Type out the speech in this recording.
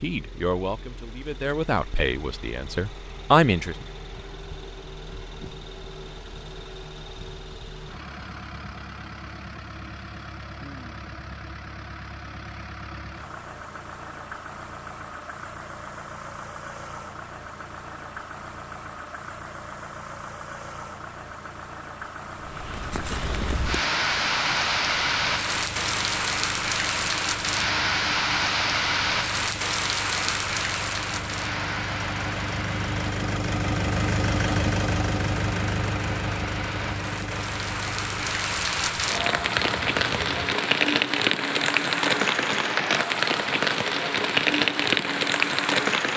Indeed, you're welcome to leave it there without pay, was the answer. I'm interested.